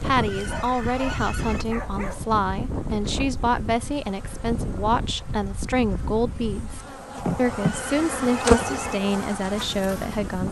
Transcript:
Patty's already house hunting on the sly, and she's bought Bessie an expensive watch and a string of gold beads. Circus soon sniffed Mr. Stain as at a show that had gone